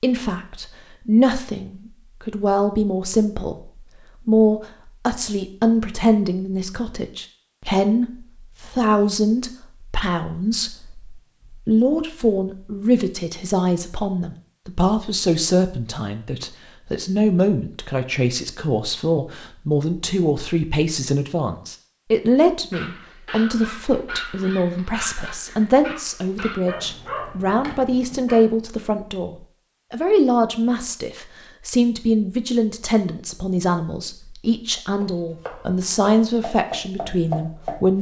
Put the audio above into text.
In fact, nothing could well be more simple, more utterly unpretending than this cottage. £10,000! Lord Fawn riveted his eyes upon them. The path was so serpentine that at no moment could I trace its course for more than 2 or 3 paces in advance. It led me on to the foot of the northern precipice, and thence over the bridge, round by the eastern gable to the front door. A very large mastiff seemed to be in vigilant attendance upon these animals, each and all, and the signs of affection between them were